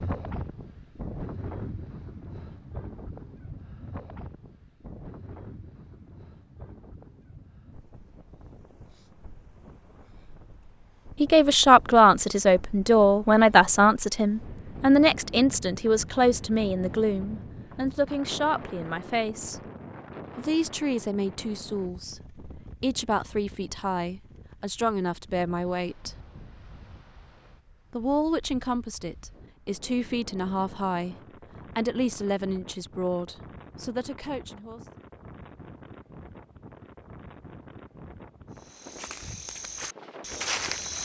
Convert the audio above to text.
He gave a sharp glance at his open door when I thus answered him, and the next instant he was close to me in the gloom, and looking sharply in my face. Of these trees I made 2 stools, each about 3 feet high, and strong enough to bear my weight. The wall which encompassed it is 2.5 feet high, and at least 11 inches broad, so that a coach and horse.